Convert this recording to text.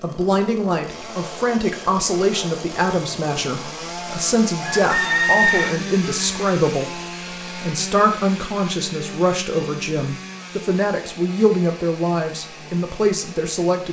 A blinding light, a frantic oscillation of the atom smasher, a sense of death, awful and indescribable, and stark unconsciousness rushed over Jim. The fanatics were yielding up their lives in the place of their selected